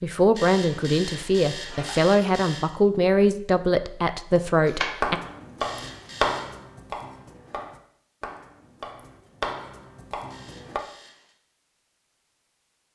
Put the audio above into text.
Before Brandon could interfere, the fellow had unbuckled Mary's doublet at the throat.